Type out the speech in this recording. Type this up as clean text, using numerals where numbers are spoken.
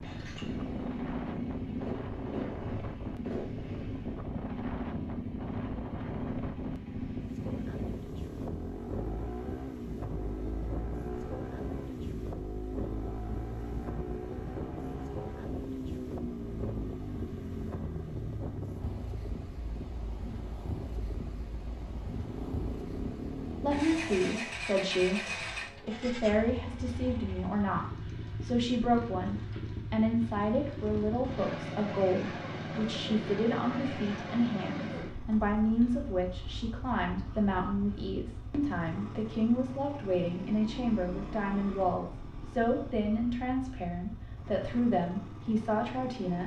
"Let me see," said she, "if the fairy has deceived me or not." So she broke one, and inside it were little hooks of gold, which she fitted on her feet and hands, and by means of which she climbed the mountain with ease. Meantime the king was left waiting in a chamber with diamond walls, so thin and transparent that through them he saw Troutina